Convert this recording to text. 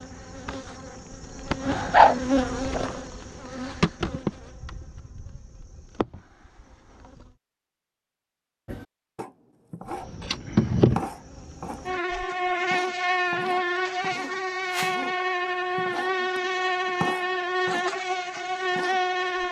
(no speech)